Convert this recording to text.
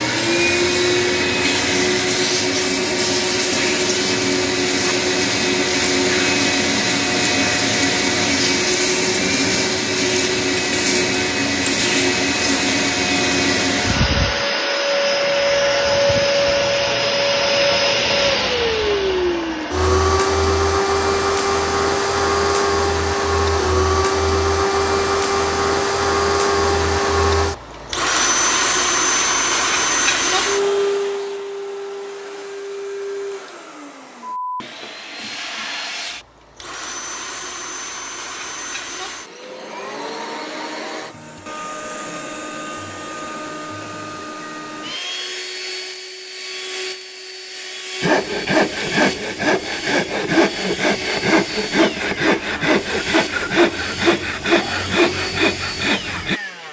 (no speech)